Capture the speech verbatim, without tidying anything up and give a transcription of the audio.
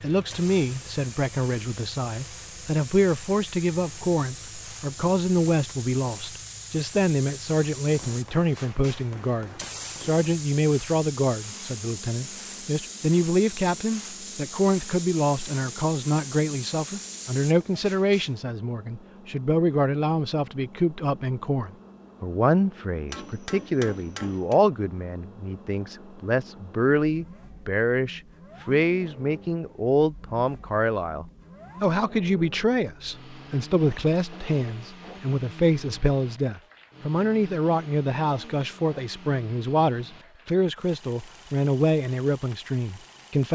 "It looks to me," said Breckinridge with a sigh, "that if we are forced to give up Corinth, our cause in the West will be lost." Just then they met Sergeant Latham returning from posting the guard. "Sergeant, you may withdraw the guard," said the lieutenant. "Mister Then you believe, Captain, that Corinth could be lost and our cause not greatly suffer?" "Under no consideration," says Morgan, "should Beauregard allow himself to be cooped up in Corinth." For one phrase particularly do all good men, methinks, less burly, bearish, phrase-making old Tom Carlyle. "Oh, how could you betray us?" and stood with clasped hands and with a face as pale as death. From underneath a rock near the house gushed forth a spring whose waters, clear as crystal, ran away in a rippling stream.